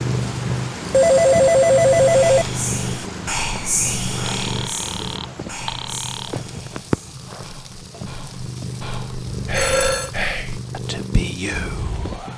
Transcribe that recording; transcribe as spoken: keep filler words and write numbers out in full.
To be you.